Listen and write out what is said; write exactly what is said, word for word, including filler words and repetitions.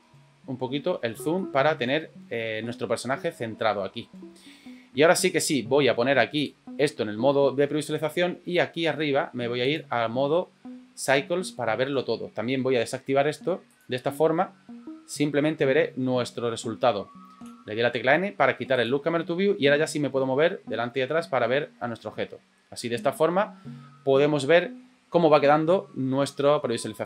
un poquito el zoom para tener eh, nuestro personaje centrado aquí. Y ahora sí que sí, voy a poner aquí esto en el modo de previsualización y aquí arriba me voy a ir al modo Cycles para verlo todo. También voy a desactivar esto. De esta forma simplemente veré nuestro resultado. Le doy la tecla N para quitar el Look Camera to View y ahora ya sí me puedo mover delante y atrás para ver a nuestro objeto. Así de esta forma podemos ver cómo va quedando nuestra previsualización.